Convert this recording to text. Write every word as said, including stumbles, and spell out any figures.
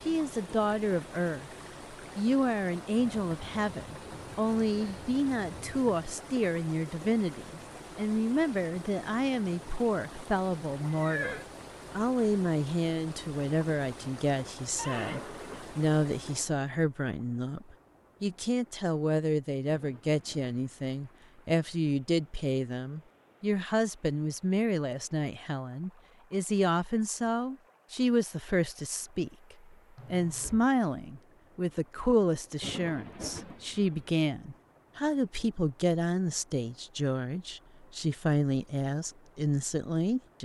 She is a daughter of earth. You are an angel of heaven. Only be not too austere in your divinity, and remember that I am a poor, fallible mortal." "I'll lay my hand to whatever I can get," he said, now that he saw her brighten up. "You can't tell whether they'd ever get you anything after you did pay them." "Your husband was merry last night, Helen. Is he often so?" She was the first to speak, and smiling with the coolest assurance, she began. "How do people get on the stage, George?" she finally asked innocently.